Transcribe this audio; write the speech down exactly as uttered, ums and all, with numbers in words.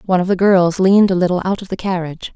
One of the girls leaned a little out of the carriage.